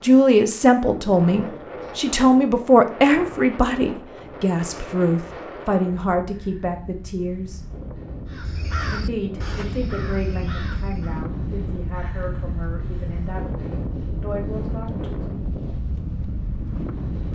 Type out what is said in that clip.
Julia Semple told me. She told me before everybody, gasped Ruth, fighting hard to keep back the tears. Indeed, it seemed a great length of time now since he had heard from her even in that way, though it was not